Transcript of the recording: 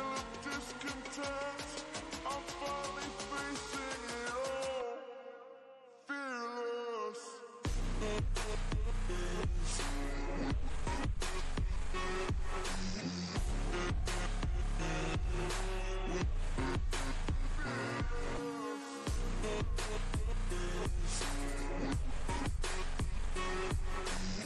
(no speech)